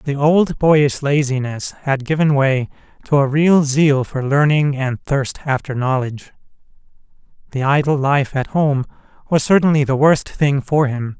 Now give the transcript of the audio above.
The old boyish laziness had given way to a real zeal for learning and thirst after knowledge. The idle life at home was certainly the worst thing for him,